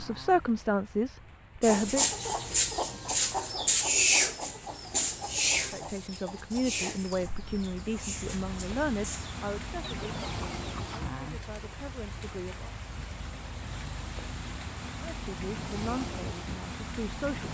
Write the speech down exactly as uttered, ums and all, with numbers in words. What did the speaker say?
of circumstances, their expectations of the community in the way of pecuniary decency among the learned are excessively high, unlimited by the prevalent degree of art. Collectively, the non-paying classes through social